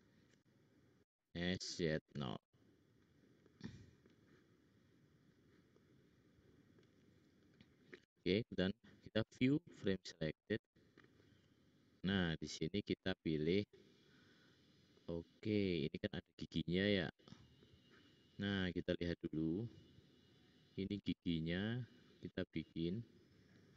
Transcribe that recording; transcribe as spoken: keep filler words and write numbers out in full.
Eh shit, no. Oke, dan kita view frame selected. Nah, di sini kita pilih. Oke, ini kan ada giginya ya. Nah, kita lihat dulu. Ini giginya kita bikin.